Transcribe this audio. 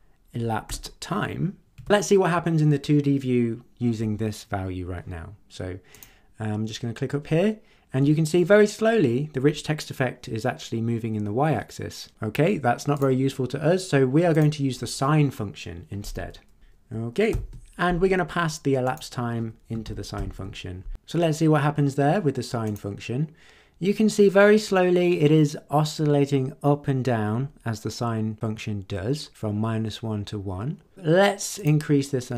elapsed time. Let's see what happens in the 2D view using this value right now. So I'm just going to click up here, and you can see very slowly the rich text effect is actually moving in the y-axis. Okay, that's not very useful to us, so we are going to use the sine function instead. Okay, and we're going to pass the elapsed time into the sine function. So let's see what happens there with the sine function. You can see very slowly it is oscillating up and down as the sine function does from -1 to 1. Let's increase this